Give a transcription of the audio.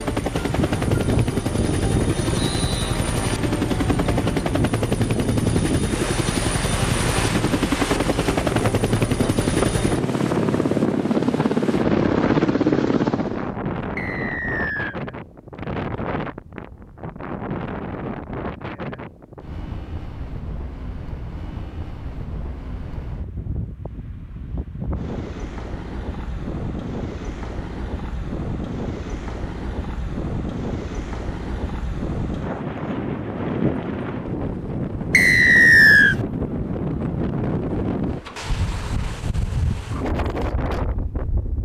(no speech)